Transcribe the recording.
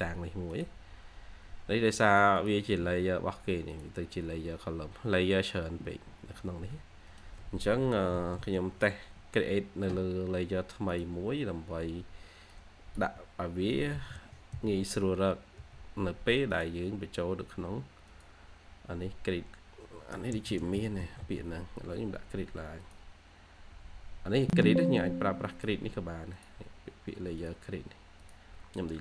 tàng này mũi đấy để sao vì chỉ layer bắc kỳ này từ chỉ layer column layer sờn bị nông đấy chẳng cái nhóm test create layer tham mày mũi làm vậy đã ở vía nghi sửa ra np đại dương bị chỗ được nóng anh ấy create anh ấy đi chìm miên này biển này lấy những đã create lại anh ấy create rất nhiều anh pra create này các bạn này bị layer create nhầm